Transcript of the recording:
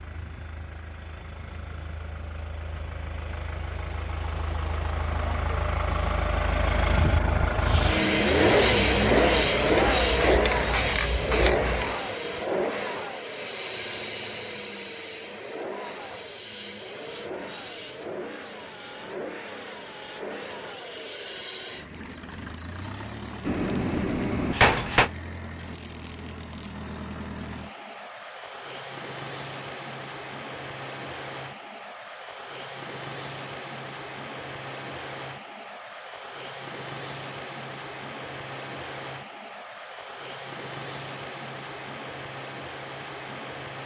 (no speech)